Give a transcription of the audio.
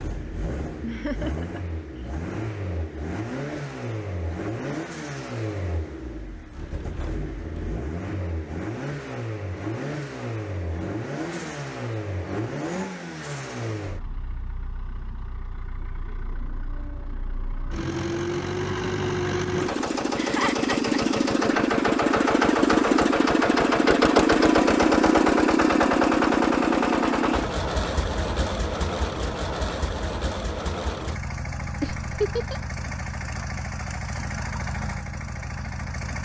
(no speech)